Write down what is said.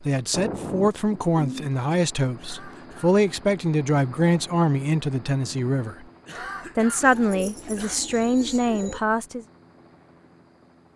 They had set forth from Corinth in the highest hopes, fully expecting to drive Grant's army into the Tennessee River. Then suddenly, as the strange name passed his